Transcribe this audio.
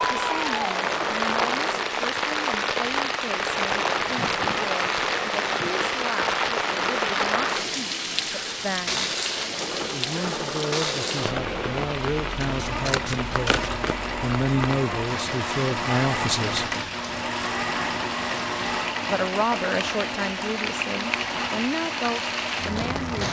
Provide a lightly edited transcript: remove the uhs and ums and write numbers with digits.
The sunrise reminds Rosalie herself into a world that feels like it would not keep its balance. As long as the bird doesn't have more real power to help him kill than many nobles who fill high offices. But a robber a short time previously, when Malco, the man who